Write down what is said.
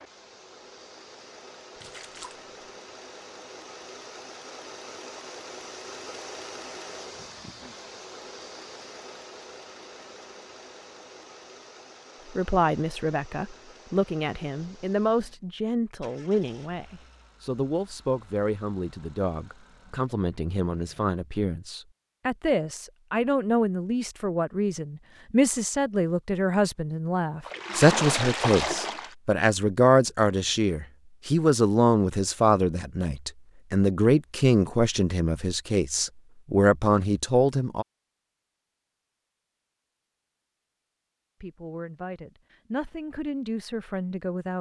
replied Miss Rebecca, looking at him in the most gentle, winning way. So the wolf spoke very humbly to the dog, complimenting him on his fine appearance. At this, I don't know in the least for what reason, Mrs. Sedley looked at her husband and laughed. Such was her case. But as regards Ardashir, he was alone with his father that night, and the great king questioned him of his case, whereupon he told him all. People were invited. Nothing could induce her friend to go without.